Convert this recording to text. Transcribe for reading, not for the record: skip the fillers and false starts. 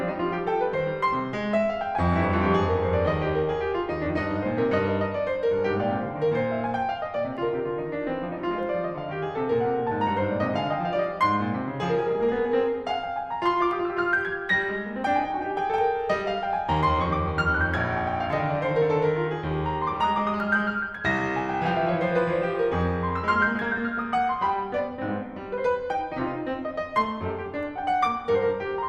(no speech)